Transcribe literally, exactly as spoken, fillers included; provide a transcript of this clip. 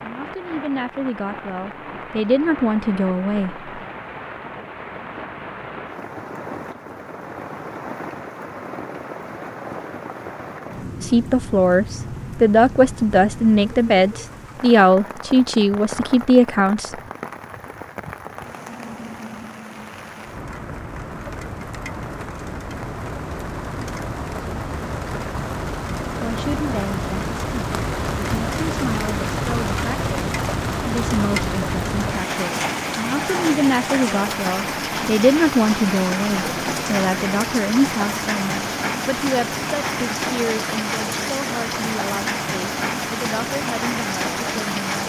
Often, even after they got well, they did not want to go away. Sweep the floors. The duck was to dust and make the beds. The owl, Chee Chee, was to keep the accounts. While shooting them, Francis smiled was so attractive. This most interesting practice. And often, even after they got well, they did not want to go away. They left the doctor in his house so much, but he wept such big tears and begged so hard to be allowed to stay, that the doctor hadn't the heart to kill him.